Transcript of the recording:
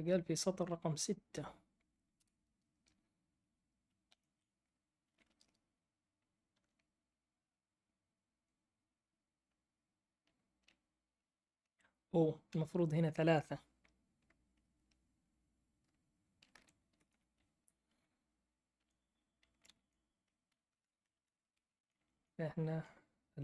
قال في سطر رقم 6. المفروض هنا 3. احنا